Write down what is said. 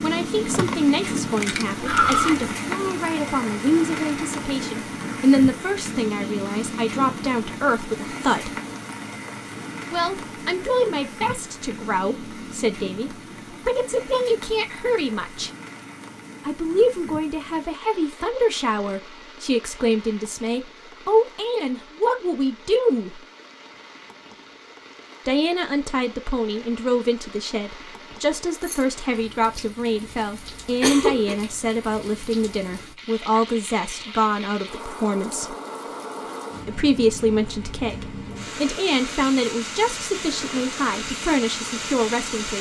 When I think something nice is going to happen, I seem to fly right up on the wings of anticipation. And then the first thing I realize, I drop down to earth with a thud. "Well, I'm doing my best to grow," said Davy, "but it's a thing you can't hurry much." "I believe we're going to have a heavy thunder shower," she exclaimed in dismay. "Oh, Anne, what will we do?" Diana untied the pony and drove into the shed. Just as the first heavy drops of rain fell, Anne and Diana set about lifting the dinner, with all the zest gone out of the performance. The previously mentioned keg, and Anne found that it was just sufficiently high to furnish a secure resting place